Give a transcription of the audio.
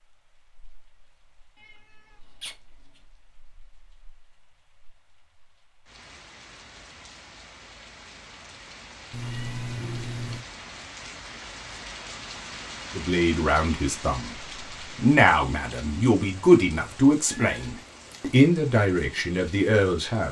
The blade round his thumb. Now, madam, you'll be good enough to explain. In the direction of the Earl's house.